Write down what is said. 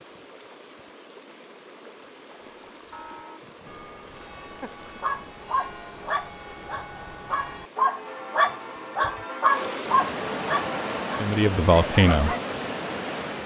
Proximity of the volcano.